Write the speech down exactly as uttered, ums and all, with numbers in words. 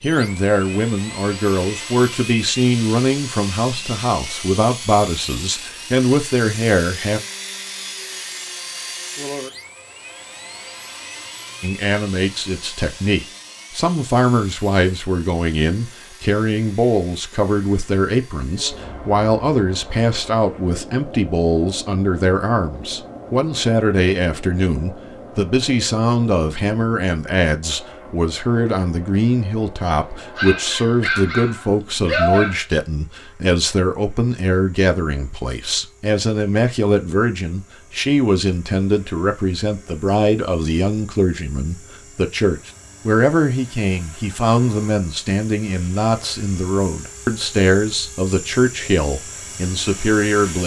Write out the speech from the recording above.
Here and there women or girls were to be seen running from house to house without bodices and with their hair half animates its technique. Some farmers' wives were going in, carrying bowls covered with their aprons, while others passed out with empty bowls under their arms. One Saturday afternoon, the busy sound of hammer and adze was heard on the green hilltop which served the good folks of Nordstetten as their open-air gathering place. As an Immaculate Virgin, she was intended to represent the bride of the young clergyman, the church. Wherever he came, he found the men standing in knots in the road, stairs of the church hill in Superior Blade.